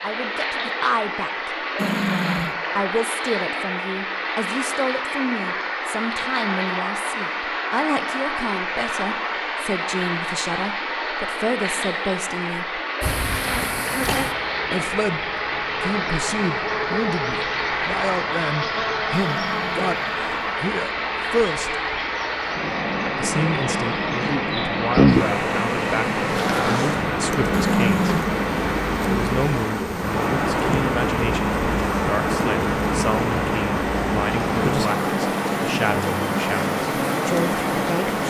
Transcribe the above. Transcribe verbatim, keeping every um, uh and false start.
I will get the eye back. I will steal it from you, as you stole it from me, some time when you are asleep. I like your kind better, said Jean with a shudder, but Fergus said boastingly, I fled, can't pursued, wounded me, but I outran him, got here first. The same instant, he leaped into wild rap and bounded backward, and moved as swift as canes. There was no moon, and the woods' keen imagination pictured the dark sled, Solomon Kane, gliding through the blackness, the shadow of the shadows. George begged